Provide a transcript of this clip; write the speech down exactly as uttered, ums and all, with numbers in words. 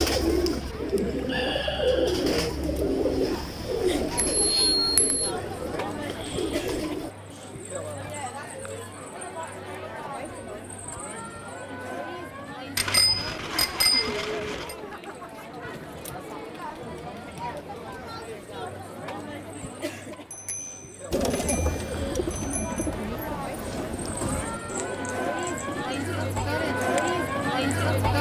(no speech)